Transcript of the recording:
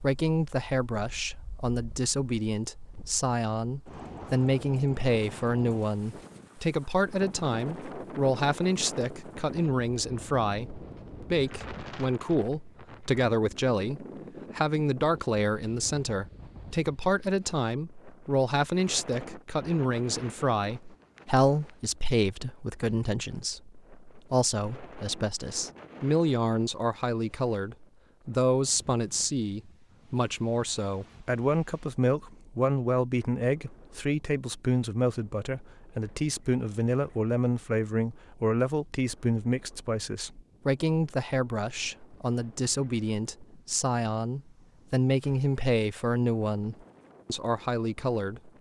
raking the hairbrush on the disobedient scion, then making him pay for a new one. Take a part at a time, roll ½ an inch thick, cut in rings and fry. Bake, when cool, together with jelly, having the dark layer in the center. Take a part at a time, roll ½ an inch thick, cut in rings and fry. Hell is paved with good intentions. Also, asbestos. Mill yarns are highly colored. Those spun at sea, much more so. Add 1 cup of milk, 1 well-beaten egg, 3 tablespoons of melted butter, and a teaspoon of vanilla or lemon flavoring, or a level teaspoon of mixed spices. Raking the hairbrush on the disobedient scion, then making him pay for a new one. Are highly colored.